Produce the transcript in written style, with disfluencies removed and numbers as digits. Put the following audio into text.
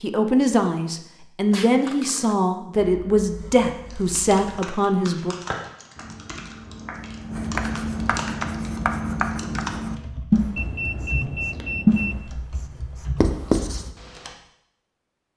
He opened his eyes, and then he saw that it was Death who sat upon his broom.